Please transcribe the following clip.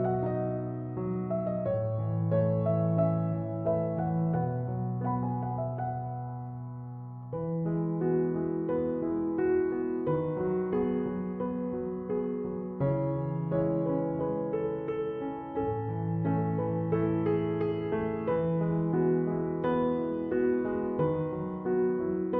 (no speech)